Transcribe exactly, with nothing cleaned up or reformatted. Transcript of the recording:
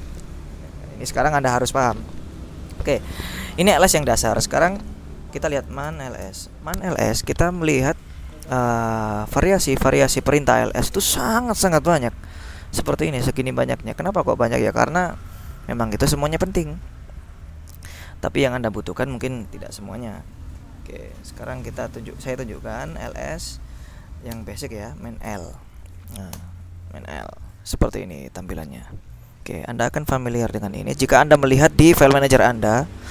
Ini sekarang Anda harus paham. Oke, ini L S yang dasar. Sekarang kita lihat man L S. Man L S kita melihat variasi-variasi uh, perintah L S itu sangat-sangat banyak. Seperti ini, segini banyaknya. Kenapa kok banyak ya? Karena memang itu semuanya penting. Tapi yang Anda butuhkan mungkin tidak semuanya. Oke, sekarang kita tunjuk, saya tunjukkan L S yang basic ya, main L. Nah, main L seperti ini tampilannya. Oke, Anda akan familiar dengan ini jika Anda melihat di file manager Anda.